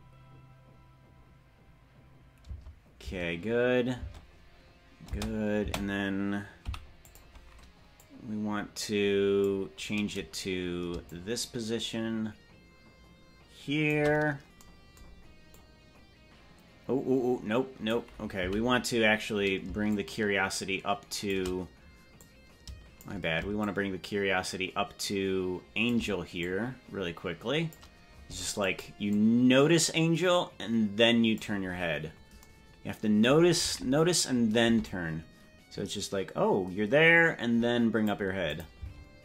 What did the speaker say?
Okay, good. Good, and then we want to change it to this position here. Oh, nope, nope. Okay, we want to actually bring the curiosity up to... My bad. We want to bring the curiosity up to Angel here really quickly. It's just like, you notice Angel, and then you turn your head. You have to notice, and then turn. So it's just like, oh, you're there, and then bring up your head.